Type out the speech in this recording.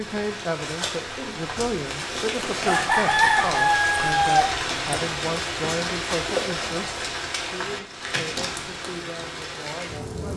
Page evidence that with Williams, it was the first test of course, and that having once joined in social interest, he was able to see that the law